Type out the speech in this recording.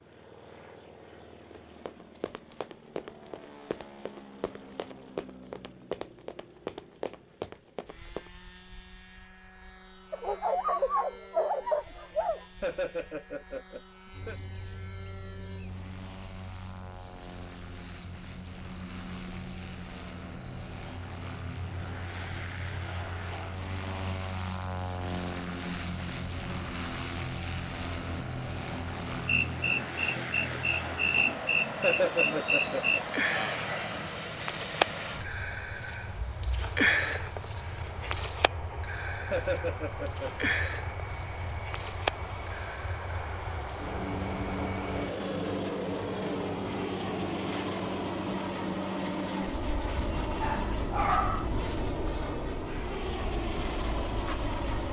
(no speech)